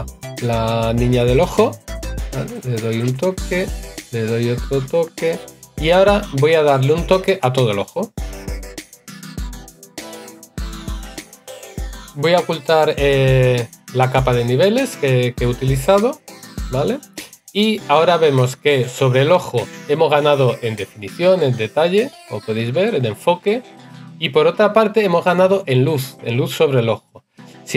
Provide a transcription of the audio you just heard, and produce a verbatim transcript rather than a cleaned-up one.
la niña del ojo, ¿vale? Le doy un toque, le doy otro toque y ahora voy a darle un toque a todo el ojo. Voy a ocultar eh, la capa de niveles que, que he utilizado, ¿vale? Y ahora vemos que sobre el ojo hemos ganado en definición, en detalle, como podéis ver, en enfoque. Y por otra parte hemos ganado en luz, en luz sobre el ojo.